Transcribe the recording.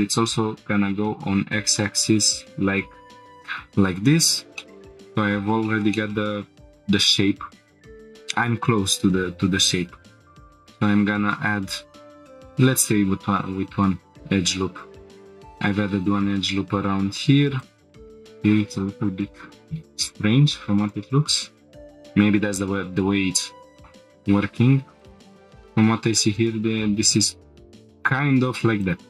It's also gonna go on x-axis like this. So I have already got the shape. I'm close to the shape. So I'm gonna add, let's say with one edge loop. I've added one edge loop around here. Here it's a little bit strange from what it looks. Maybe that's the way it's working. From what I see here, this is kind of like that.